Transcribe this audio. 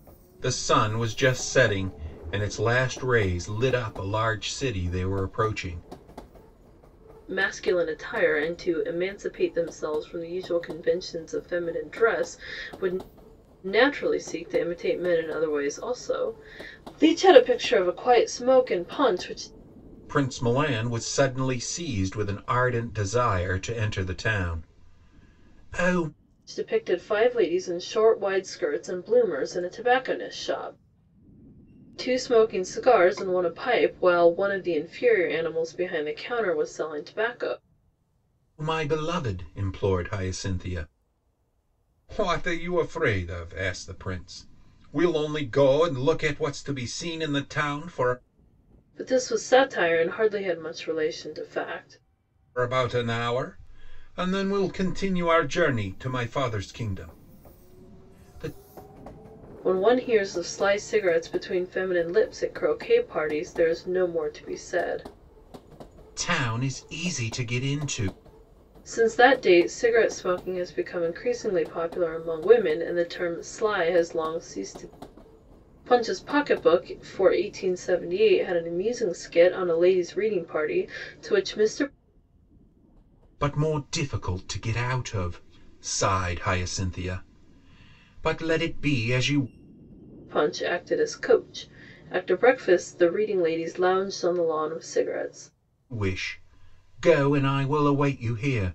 The sun was just setting, and its last rays lit up a large city they were approaching. Masculine attire, and to emancipate themselves from the usual conventions of feminine dress, would naturally seek to imitate men in other ways also. Each had a picture of a quiet smoke and punch which... Prince Milan was suddenly seized with an ardent desire to enter the town. Oh! Depicted 5 ladies in short, wide skirts and bloomers in a tobacconist's shop. 2 smoking cigars and 1 a pipe, while one of the inferior animals behind the counter was selling tobacco. My beloved, implored Hyacinthia. What are you afraid of? Asked the prince. We'll only go and look at what's to be seen in the town for... But this was satire and hardly had much relation to fact. For about an hour, and then we'll continue our journey to my father's kingdom. When one hears of sly cigarettes between feminine lips at croquet parties, there is no more to be said. Town is easy to get into. Since that date, cigarette smoking has become increasingly popular among women, and the term sly has long ceased to... Punch's Pocketbook for 1878 had an amusing skit on a ladies' reading party, to which Mr. But more difficult to get out of, sighed Hyacinthia. But let it be as you... Punch acted as coach. After breakfast, the reading ladies lounged on the lawn with cigarettes. Wish. Go, and I will await you here.